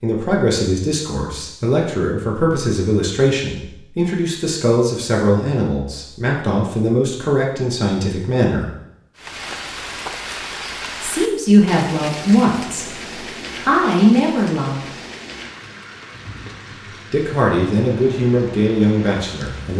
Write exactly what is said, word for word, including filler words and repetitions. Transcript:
In the progress of his discourse, the lecturer, for purposes of illustration, introduced the skulls of several animals, mapped off in the most correct and scientific manner. Seems you have loved once. I never loved. Dick Hardy, then a good-humored, gay young bachelor,